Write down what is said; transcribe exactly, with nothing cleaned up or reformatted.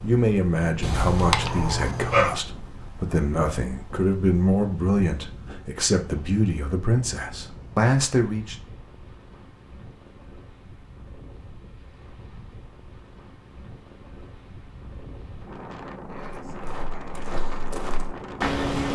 You may imagine how much these had cost, but then nothing could have been more brilliant except the beauty of the princess. Last they reached